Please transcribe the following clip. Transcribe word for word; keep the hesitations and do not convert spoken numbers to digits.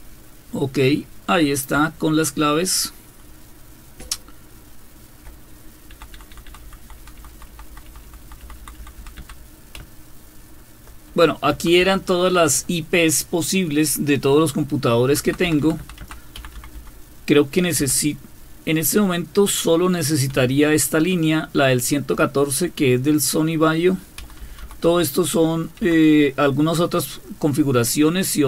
Ok, ahí está con las claves. Bueno, aquí eran todas las I Pes posibles de todos los computadores que tengo. Creo que necesito, en este momento solo necesitaría esta línea, la del ciento catorce, que es del Sony Vaio. Todo esto son eh, algunas otras configuraciones y